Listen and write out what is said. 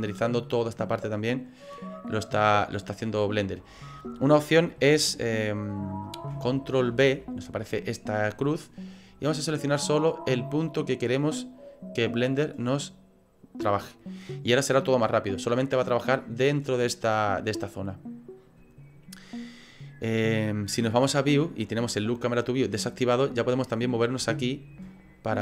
renderizando toda esta parte también. Lo está haciendo Blender. Una opción es Control B, nos aparece esta cruz, y vamos a seleccionar solo el punto que queremos que Blender nos trabaje. Y ahora será todo más rápido, solamente va a trabajar dentro de esta zona. Si nos vamos a View y tenemos el Look Camera to View desactivado, ya podemos también movernos aquí